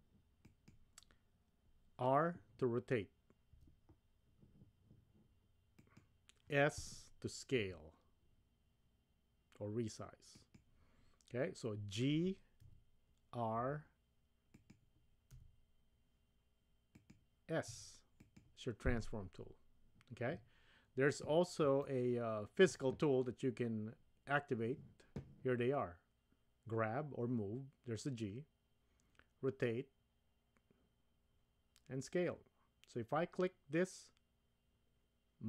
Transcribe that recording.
R to rotate, S to scale or resize. Okay, so G, R, S is your transform tool. Okay, there's also a physical tool that you can activate. Here they are. Grab or move, there's the G, rotate, and scale. So if I click this,